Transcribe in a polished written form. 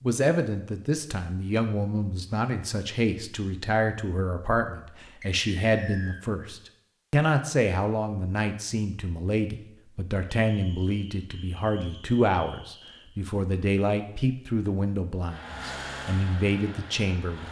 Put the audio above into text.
was evident that this time the young woman was not in such haste to retire to her apartment as she had been the first. I cannot say how long the night seemed to Milady, but D'Artagnan believed it to be hardly 2 hours before the daylight peeped through the window blinds and invaded the chamber with